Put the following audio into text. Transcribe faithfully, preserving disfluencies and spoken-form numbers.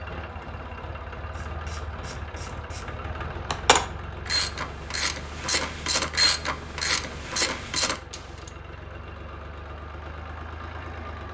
(no speech)